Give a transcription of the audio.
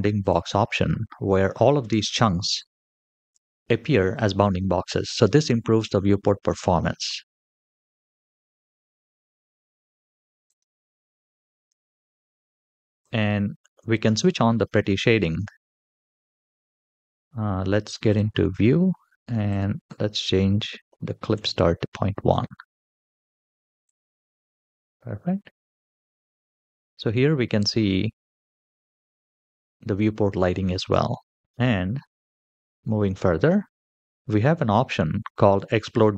bounding box option, where all of these chunks appear as bounding boxes. So this improves the viewport performance. And we can switch on the pretty shading. Let's get into view and let's change the clip start to 0.1. Perfect. So here we can see the viewport lighting as well. And moving further, we have an option called Explode